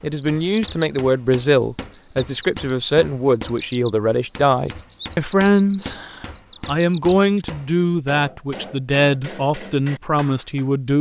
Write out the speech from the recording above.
It has been used to make the word Brazil as descriptive of certain woods which yield a reddish dye. My friends, I am going to do that which the dead often promised he would do.